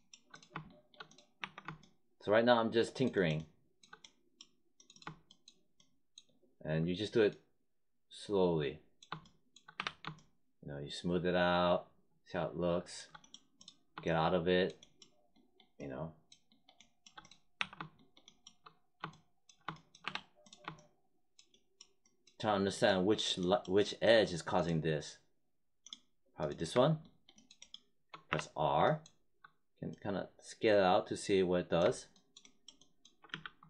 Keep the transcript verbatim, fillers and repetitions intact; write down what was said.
So right now I'm just tinkering. And you just do it slowly. You know, you smooth it out, see how it looks, get out of it, you know. Try to understand which which edge is causing this. Probably this one. Press R. Can kind of scale it out to see what it does.